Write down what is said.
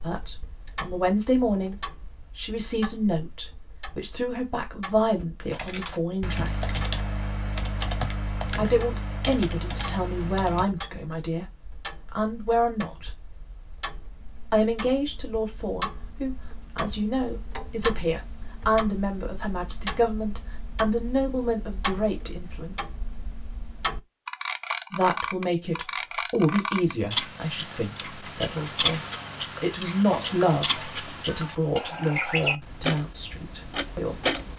But on the Wednesday morning she received a note which threw her back violently upon the fall in interest. I don't want anybody to tell me where I'm to go, my dear, and where I'm not. I am engaged to Lord Fawn, who, as you know, is a peer and a member of Her Majesty's government and a nobleman of great influence. That will make it all the easier, I should think, said Lord Fawn. It was not love that had brought Lord Fawn to Mount Street.